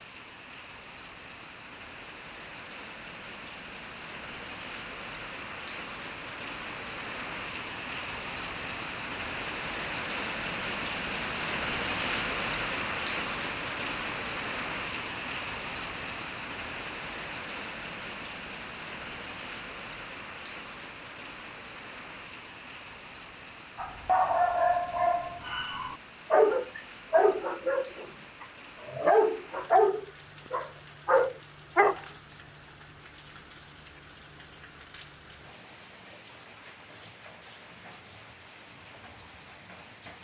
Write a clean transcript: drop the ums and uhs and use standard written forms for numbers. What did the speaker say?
(no speech)